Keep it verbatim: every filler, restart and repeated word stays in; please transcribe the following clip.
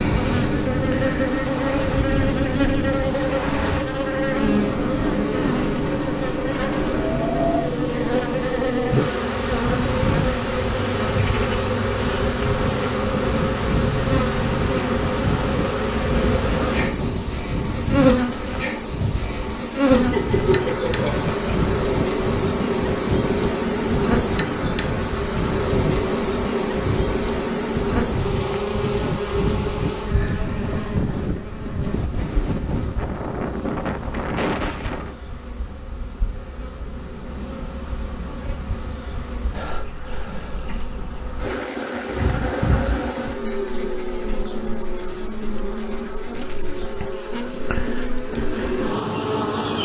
(no speech)